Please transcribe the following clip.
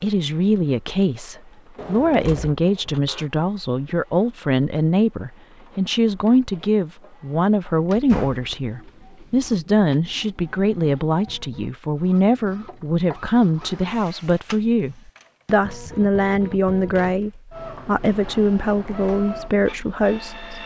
It is really a case. Laura is engaged to Mr. Dalzell, your old friend and neighbor, and she is going to give one of her wedding orders here. Mrs. Dunn should be greatly obliged to you, for we never would have come to the house but for you. Thus, in the land beyond the grave, our ever too impalpable and spiritual hosts